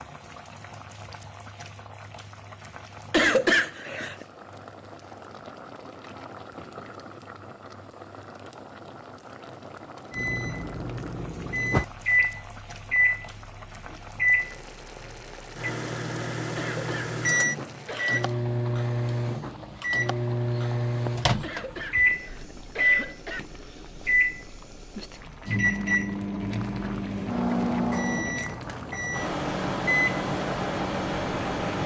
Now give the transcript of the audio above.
(no speech)